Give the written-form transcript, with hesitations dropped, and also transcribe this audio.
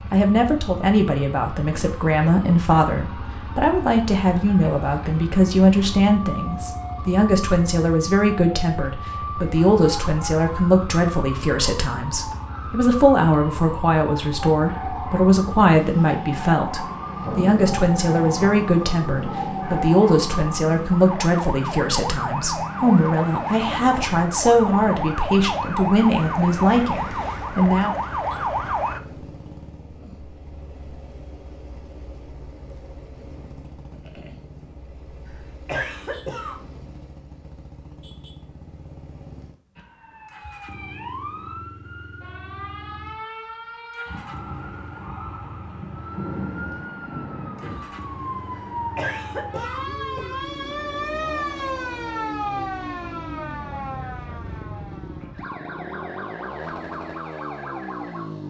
I have never told anybody about them except Grandma and Father, but I would like to have you know about them because you understand things. The youngest twin sailor was very good-tempered, but the oldest twin sailor can look dreadfully fierce at times. It was a full hour before quiet was restored, but it was a quiet that might be felt. The youngest twin sailor was very good-tempered, but the oldest twin sailor can look dreadfully fierce at times. Oh, Marilla, I have tried so hard to be patient and to win Anthony's liking, and now...